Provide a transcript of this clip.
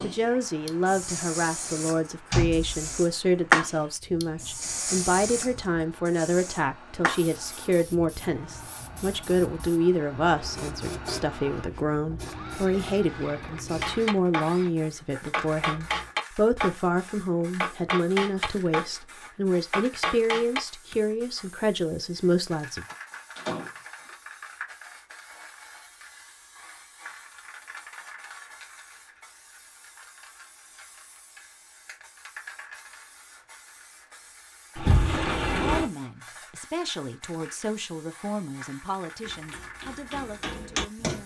Josie loved to harass the lords of creation who asserted themselves too much, and bided her time for another attack till she had secured more tennis. "Much good it will do either of us," answered Stuffy with a groan, for he hated work and saw 2 more long years of it before him. Both were far from home, had money enough to waste, and were as inexperienced, curious, and credulous as most lads of them. Especially towards social reformers and politicians, had developed into a mere